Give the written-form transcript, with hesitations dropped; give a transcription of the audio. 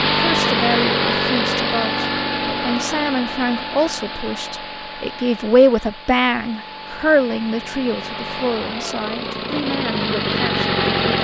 First the barrier refused to budge, but when Sam and Frank also pushed, it gave way with a bang, hurling the trio to the floor inside. The man who had captured